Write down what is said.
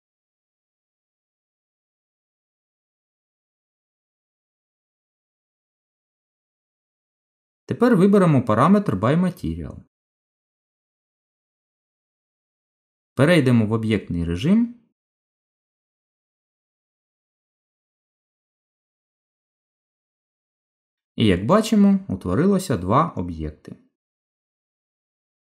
Тепер виберемо параметр ByMaterial. Перейдемо в об'єктний режим. І як бачимо, утворилося два об'єкти.